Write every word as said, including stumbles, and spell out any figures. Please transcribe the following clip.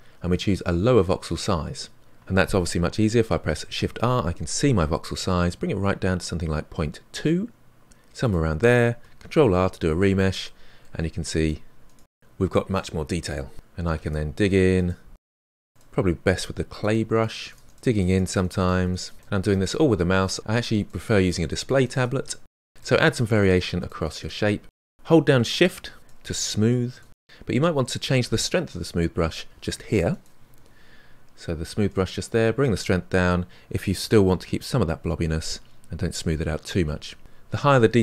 and we choose a lower voxel size. And that's obviously much easier. If I press Shift R, I can see my voxel size, bring it right down to something like zero point two, somewhere around there, Control R to do a remesh, and you can see we've got much more detail. And I can then dig in, probably best with the clay brush, digging in sometimes. And I'm doing this all with the mouse. I actually prefer using a display tablet. So add some variation across your shape. Hold down Shift to smooth, but you might want to change the strength of the smooth brush just here. So the smooth brush just there, bring the strength down if you still want to keep some of that blobbiness and don't smooth it out too much. The higher the